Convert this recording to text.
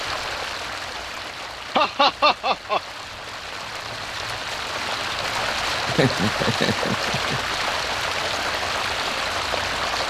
(no speech)